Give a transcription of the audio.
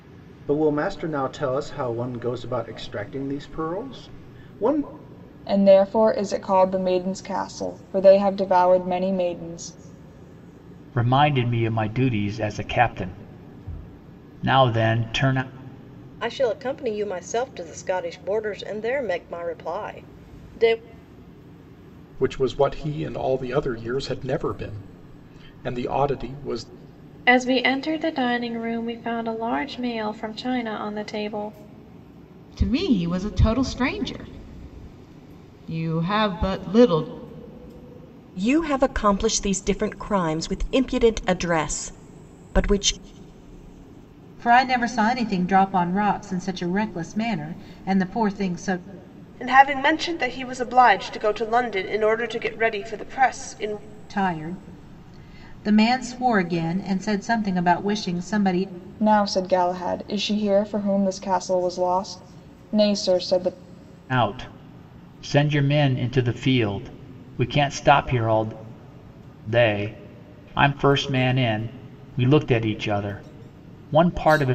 But will Master now tell us how one goes about extracting these pearls? And therefore is it called the Maiden's Castle, for they have devoured many maidens. Reminded me of my duties as a captain. Now then, turn out. I shall accompany you myself to the Scottish borders, and there make my reply. Which was what he and all the other years had never been. And the oddity was... As we entered the dining room, we found a large meal from China on the table. To me, he was a total stranger. You have but little... You have accomplished these different crimes with impudent address, but which... For I never saw anything drop on rocks in such a reckless manner, and the poor thing so... And having mentioned that he was obliged to go to London in order to get ready for the press in... Tired. The man swore again, and said something about wishing somebody... Now, said Galahad, is she here for whom this castle was lost? Nay, sir, said the... Out. Send your men into the field. We can't stop here all day. I'm first man in. We looked at each other. One part of it